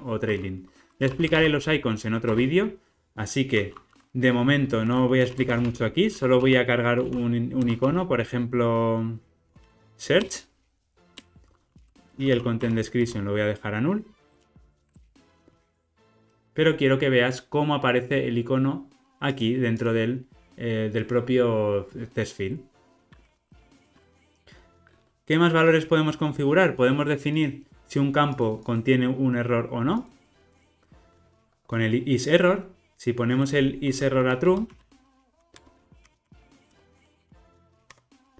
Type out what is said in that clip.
o trailing. Ya explicaré los icons en otro vídeo, así que de momento no voy a explicar mucho aquí, solo voy a cargar un icono, por ejemplo, search, y el content description lo voy a dejar a null. Pero quiero que veas cómo aparece el icono aquí dentro del propio text field. ¿Qué más valores podemos configurar? Podemos definir si un campo contiene un error o no. Con el isError, si ponemos el isError a true,